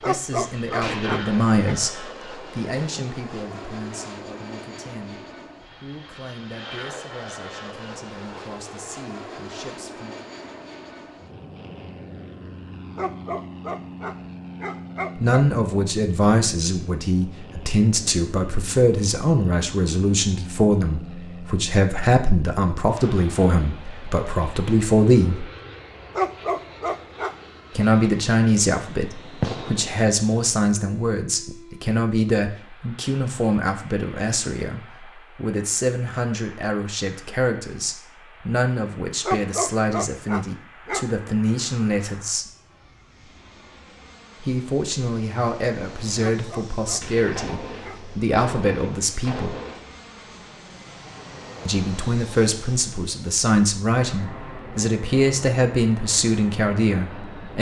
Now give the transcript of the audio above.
This is in the alphabet of the Mayas. The ancient people of the peninsula of Yucatan, who claim that their civilization came to them across the sea in ships from... None of which advices would he attend to, but preferred his own rash resolution before them, which have happened unprofitably for him, but profitably for thee. Cannot be the Chinese alphabet, which has more signs than words. It cannot be the cuneiform alphabet of Assyria, with its 700 arrow-shaped characters, none of which bear the slightest affinity to the Phoenician letters. He fortunately, however, preserved for posterity the alphabet of this people. Between the first principles of the science of writing, as it appears to have been pursued in Chaldea,